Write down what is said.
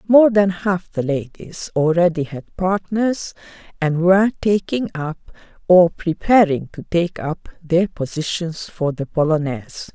More than half the ladies already had partners and were taking up or preparing to take up their positions for the Polonaise.